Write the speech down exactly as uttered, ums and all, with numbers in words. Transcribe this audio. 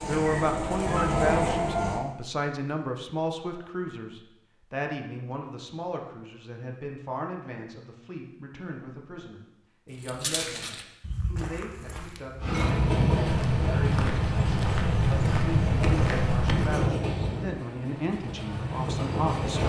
There were about twenty-one battleships in all, besides a number of small swift cruisers. That evening, one of the smaller cruisers that had been far in advance of the fleet returned with a prisoner, a young redman, who they had picked up in the battleship, then by an antechamber off some office.